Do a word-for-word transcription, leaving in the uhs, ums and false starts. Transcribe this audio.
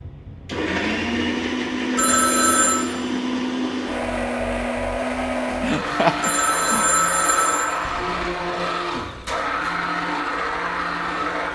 (no speech)